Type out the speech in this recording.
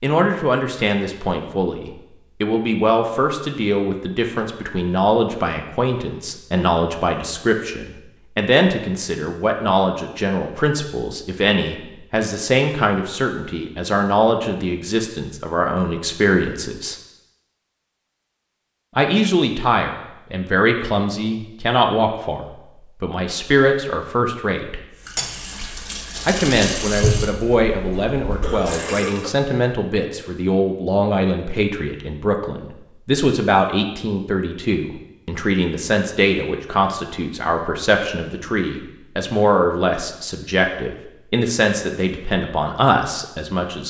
In order to understand this point fully, it will be well first to deal with the difference between knowledge by acquaintance and knowledge by description, and then to consider what knowledge of general principles, if any, has the same kind of certainty as our knowledge of the existence of our own experiences. I easily tire, am very clumsy, cannot walk far, but my spirits are first-rate. I commenced when I was but a boy of 11 or 12 writing sentimental bits for the old Long Island Patriot in Brooklyn. This was about 1832, in treating the sense data which constitutes our perception of the tree as more or less subjective, in the sense that they depend upon us as much as